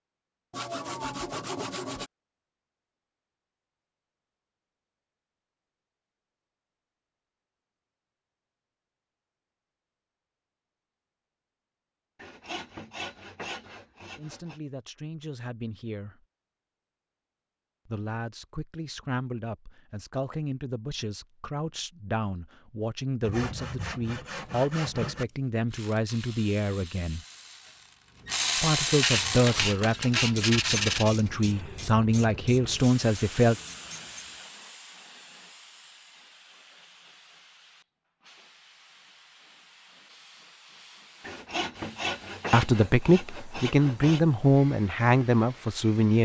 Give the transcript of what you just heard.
Instantly that strangers had been here. The lads quickly scrambled up and, skulking into the bushes, crouched down, watching the roots of the tree, almost expecting them to rise into the air again. Particles of dirt were rattling from the roots of the fallen tree, sounding like hailstones as they fell. After the picnic, we can bring them home and hang them up for souvenirs.